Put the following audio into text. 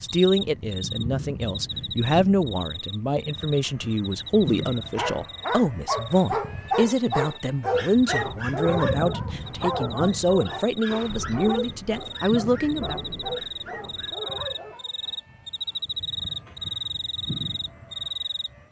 Stealing it is, and nothing else. You have no warrant, and my information to you was wholly unofficial. Oh, Miss Vaughn, is it about them villains you're wandering about, taking on so and frightening all of us nearly to death? I was looking about.